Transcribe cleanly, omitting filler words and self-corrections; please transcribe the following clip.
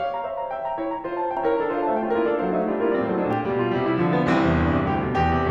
(no speech)